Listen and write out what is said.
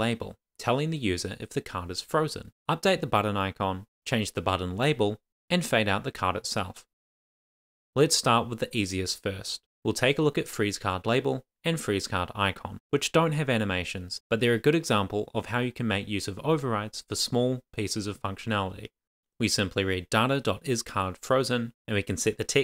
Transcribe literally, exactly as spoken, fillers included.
label, telling the user if the card is frozen. Update the button icon, change the button label, and fade out the card itself. Let's start with the easiest first. We'll take a look at freeze card label and freeze card icon, which don't have animations, but they're a good example of how you can make use of overrides for small pieces of functionality. We simply read data.isCardFrozen, and we can set the text